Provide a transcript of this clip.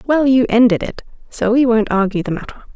Well, you ended it, so we won't argue the matter.